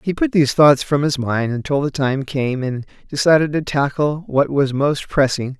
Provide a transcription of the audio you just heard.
He put these thoughts from his mind until the time came and decided to tackle what was most pressing